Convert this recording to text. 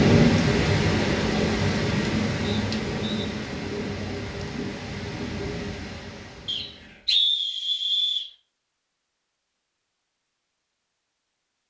(no speech)